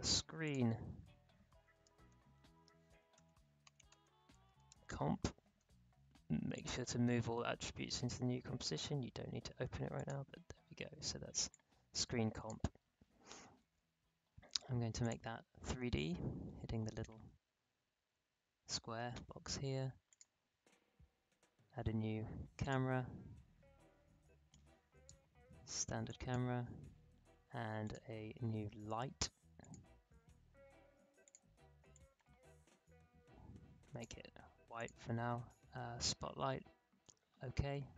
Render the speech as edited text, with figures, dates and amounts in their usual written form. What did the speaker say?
screen. Comp. Make sure to move all attributes into the new composition. You don't need to open it right now, but there we go. So that's screen comp. I'm going to make that 3D, hitting the little square box here. Add a new camera, standard camera, and a new light. Make it white for now. Spotlight, okay.